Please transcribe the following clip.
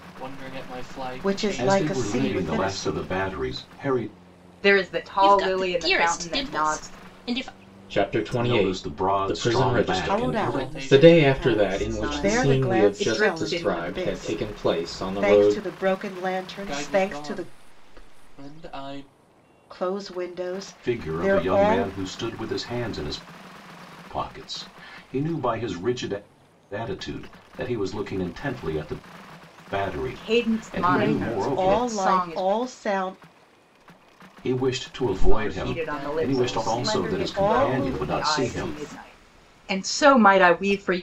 wondering at my flight. Which is like a city within the last of the batteries. Harry. There is the tall lily in the fountain that nods. And if Chapter 28, the prison register. The day after that in which the scene we have just described had taken place on the road. Thanks to the broken lanterns, thanks to the closed windows. Figure of a young man who stood with his hands in his pockets. He knew by his rigid attitude that he was looking intently at the battery. Cadence, and he knew, moreover, all sound. He wished to avoid him, and he wished also that his companion would not see him. And so might I weave for you